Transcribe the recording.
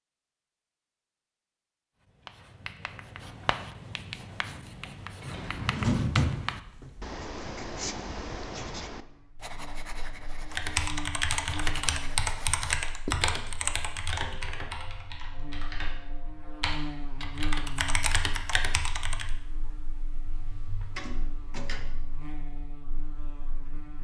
(no speech)